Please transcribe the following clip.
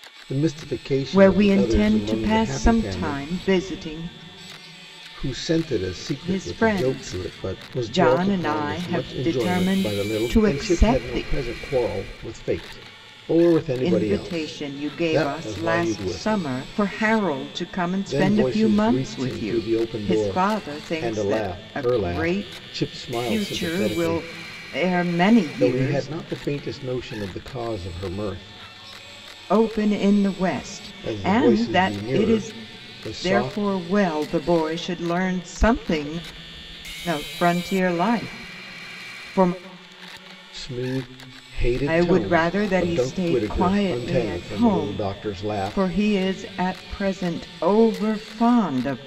The mystification where we intend to pass some time visiting. Who sent it as secret his friends. A joke to it, but was John and I have determined to accept the present quarrel with fate or with anybody invitation else. You gave us last summer for Harold to come and spend a few months with you. His father thinks that a great future will ere many years. Though he had not the faintest notion of the cause of her mirth. Open in the West, and that it is therefore well the boy should learn something of frontier life. For smooth, hated I would rather that he stayed quietly at home, for he is at present over fond of